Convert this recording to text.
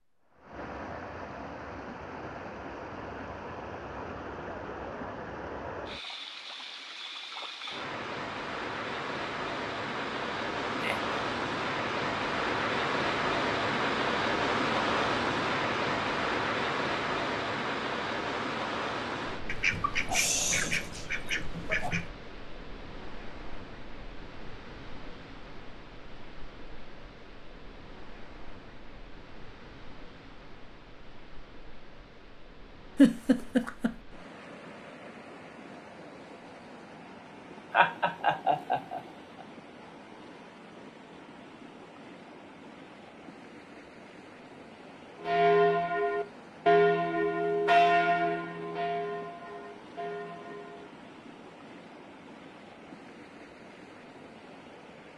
(no speech)